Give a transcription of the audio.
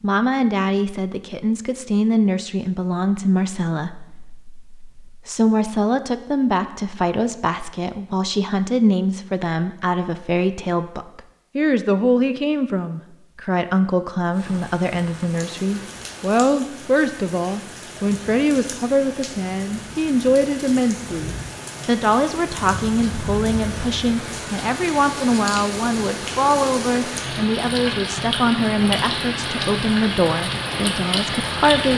Mama and Daddy said the kittens could stay in the nursery and belong to Marcella. So Marcella took them back to Fido's basket while she hunted names for them out of a fairy tale book. "Here's the hole he came from," cried Uncle Clem from the other end of the nursery. "Well, first of all, when Freddie was covered with the sand, he enjoyed it immensely." The dollies were talking and pulling and pushing, and every once in a while one would fall over and the others would step on her in their efforts to open the door. The dolls could hardly